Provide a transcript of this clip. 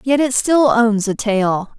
yet it still owns a tail.